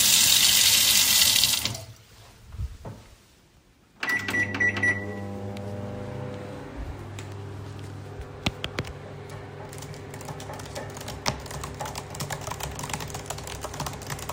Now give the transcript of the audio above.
(no speech)